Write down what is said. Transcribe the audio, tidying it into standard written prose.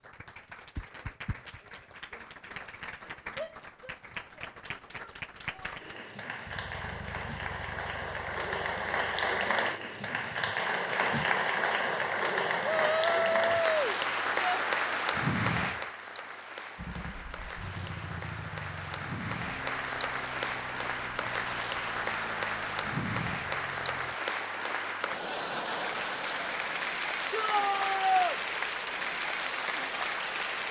(no speech)